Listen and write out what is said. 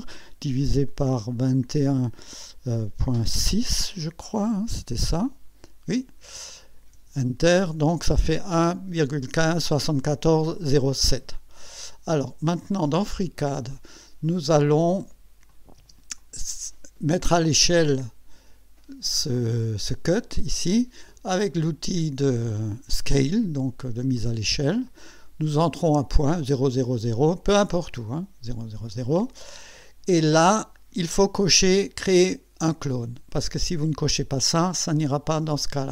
divisé par 21,6 je crois, hein, c'était ça, oui, Enter, donc ça fait 1,157407. Alors maintenant dans FreeCAD, nous allons mettre à l'échelle ce cut ici avec l'outil de scale, donc de mise à l'échelle. Nous entrons un point 000, peu importe où, hein, 000, et là il faut cocher créer un clone, parce que si vous ne cochez pas ça, ça n'ira pas dans ce cas-là.